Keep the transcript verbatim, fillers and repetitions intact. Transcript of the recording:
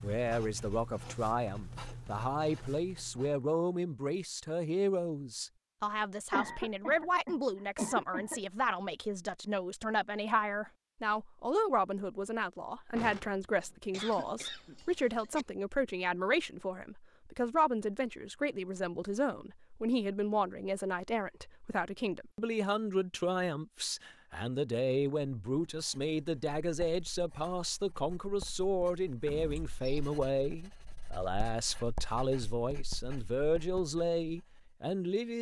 Where is the Rock of Triumph, the high place where Rome embraced her heroes? I'll have this house painted red, white, and blue next summer and see if that'll make his Dutch nose turn up any higher. Now, although Robin Hood was an outlaw and had transgressed the king's laws, Richard held something approaching admiration for him, because Robin's adventures greatly resembled his own, when he had been wandering as a knight-errant without a kingdom. Hundred triumphs, and the day when Brutus made the dagger's edge surpass the conqueror's sword in bearing fame away. Alas for Tully's voice and Virgil's lay, and Livy